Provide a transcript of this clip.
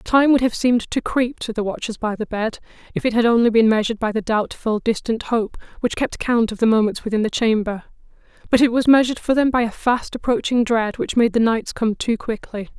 Time would have seemed to creep to the watchers by the bed, if it had only been measured by the doubtful, distant hope which kept count of the moments within the chamber. But it was measured for them by a fast-approaching dread which made the nights come too quickly.